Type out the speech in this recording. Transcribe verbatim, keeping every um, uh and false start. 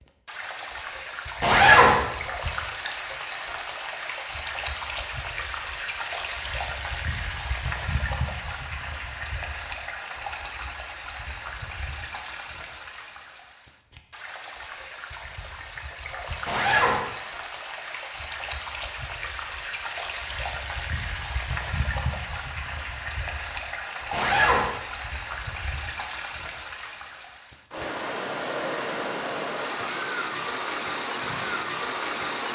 (no speech)